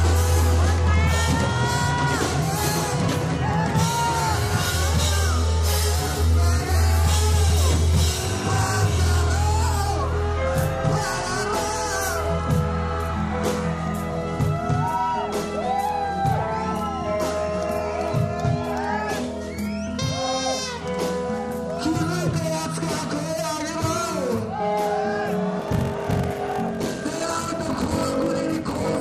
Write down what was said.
(no speech)